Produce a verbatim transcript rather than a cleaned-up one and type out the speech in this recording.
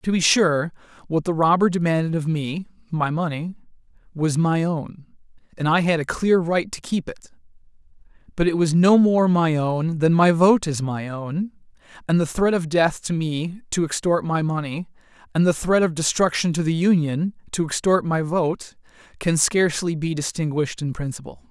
To be sure, what the robber demanded of me, my money, was my own, and I had a clear right to keep it. But it was no more my own than my vote is my own, and the threat of death to me to extort my money, and the threat of destruction to the Union to extort my vote, can scarcely be distinguished in principle.